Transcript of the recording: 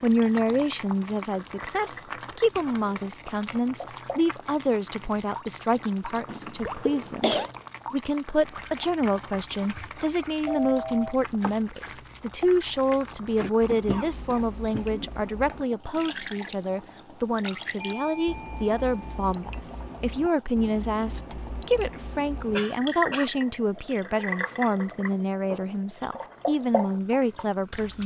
When your narrations have had success, keep a modest countenance, leave others to point out the striking parts which have pleased them. We can put a general question, designating the most important members. The two shoals to be avoided in this form of language are directly opposed to each other. The one is triviality, the other bombast. If your opinion is asked, give it frankly and without wishing to appear better informed than the narrator himself. Even among very clever persons,